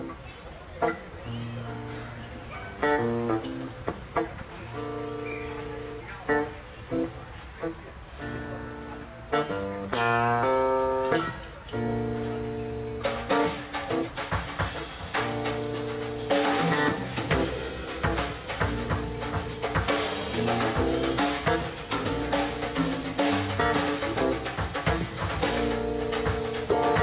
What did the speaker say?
(no speech)